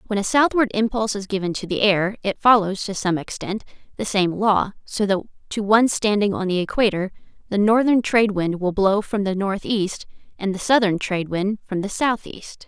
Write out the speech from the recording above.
When a southward impulse is given to the air, it follows, to some extent, the same law, so that to one standing on the equator, the northern trade wind will blow from the northeast and the southern trade wind from the southeast.